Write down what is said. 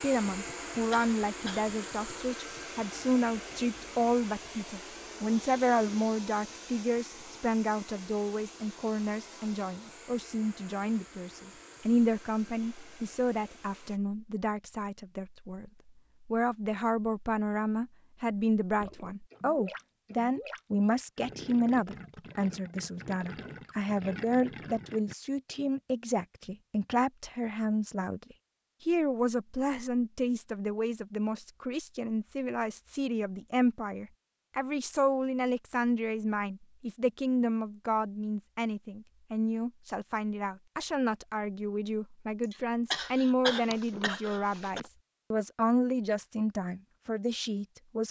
Kiramman, who ran like a desert ostrich, had soon outstripped all but Peter, when several more dark figures sprang out of doorways and corners and joined, or seemed to join, the pursuit, and in their company he saw that afternoon the dark side of that world, whereof the harbour panorama had been the bright one. "Oh, then we must get him another," answered the Sultana. "I have a girl that will suit him exactly," and clapped her hands loudly. Here was a pleasant taste of the ways of the most Christian and civilized city of the empire. "Every soul in Alexandria is mine, if the kingdom of God means anything, and you shall find it out. I shall not argue with you, my good friends, any more than I did with your rabbis." He was only just in time, for the sheet was